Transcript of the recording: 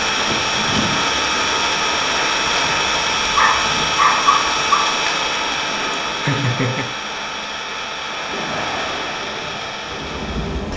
(no speech)